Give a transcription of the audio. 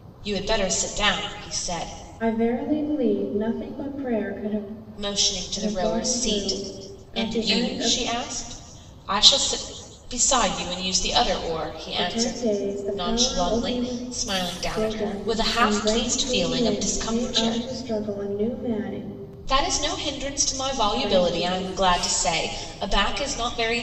"You had better sit down," he said. "I verily believe nothing but prayer could have..." motioning to the rower's seat. "And you?" she asked. "I shall sit beside you and use the other oar," he answered, nonchalantly, smiling down at her, with a half-pleased feeling of discomfiture. "That is no hindrance to my volubility, I am glad to say. A back is not very